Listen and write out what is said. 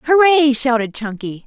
"Hooray!" shouted Chunky.